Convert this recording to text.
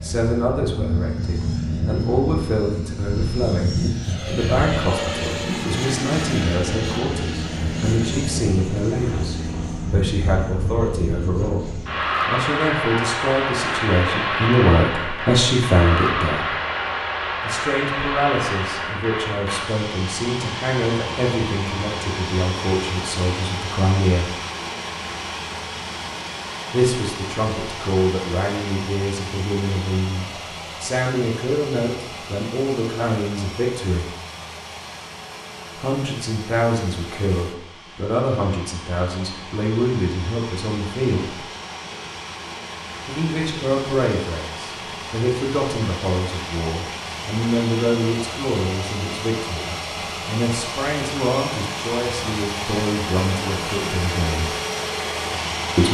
So then others were erected, and all were filled to overflowing. The Barrack Hospital was Miss Nightingale's headquarters, and the chief scene of her labours, though she had authority over all. I shall therefore describe the situation in the work as she found it there. The strange paralysis of which I have spoken seemed to hang over everything connected with the unfortunate soldiers of the Crimea. This was the trumpet call that rang in the ears of the women of England, sounding a clear note when all the clarions of victory. Hundreds and thousands were killed, but other hundreds of thousands lay wounded and helpless on the field. The English were a brave race. They had forgotten the horrors of war, and remembered only its glories and its victories, and then sprang to arms as joyously as boys run to a football game.